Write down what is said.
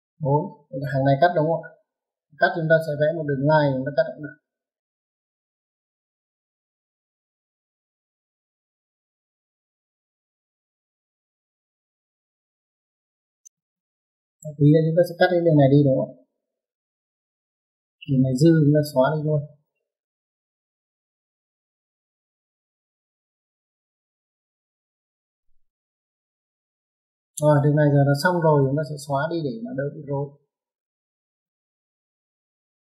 4. Hàng này cắt đúng không ạ? Cắt chúng ta sẽ vẽ một đường line, chúng ta cắt được. Tí nữa chúng ta sẽ cắt cái đường này đi đúng không ạ? Đường này dư chúng ta xóa đi luôn. Rồi đường này giờ nó xong rồi, chúng ta sẽ xóa đi để nó đỡ bị rối.